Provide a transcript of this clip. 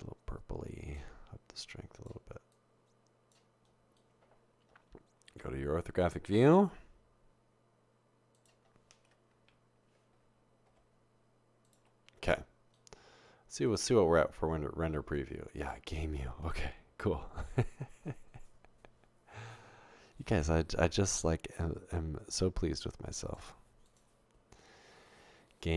a little purpley, up the strength a little bit. Go to your orthographic view. Okay. See what we're at for render preview. Yeah, game you. Okay, cool. You guys, I just like am so pleased with myself.